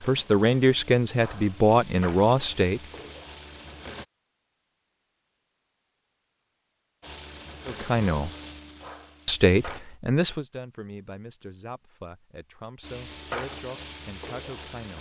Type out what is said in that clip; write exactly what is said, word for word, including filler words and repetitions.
First, the reindeer skins had to be bought in a raw state. Kaino state, and this was done for me by Mister Zapfa at Tromsø, Eritreop, and Kautokeino